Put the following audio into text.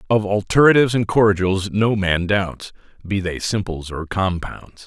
Of alternatives and cordials no man doubts, be they simples or compounds.